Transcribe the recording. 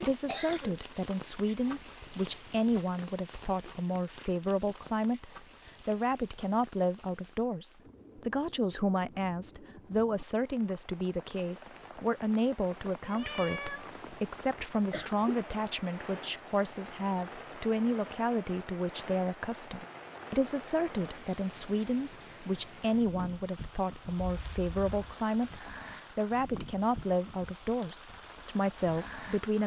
It is asserted that in Sweden, which anyone would have thought a more favorable climate, the rabbit cannot live out of doors. The Gauchos whom I asked, though asserting this to be the case, were unable to account for it, except from the strong attachment which horses have to any locality to which they are accustomed. It is asserted that in Sweden, which anyone would have thought a more favorable climate, the rabbit cannot live out of doors. Myself, between